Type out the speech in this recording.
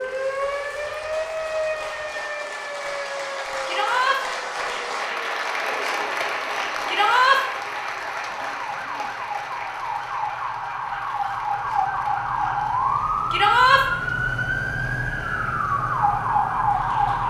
Get off!